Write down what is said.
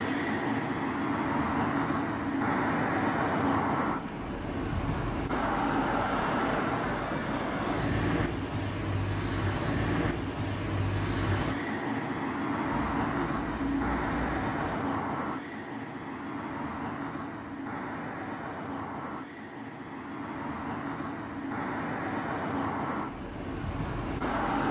(no speech)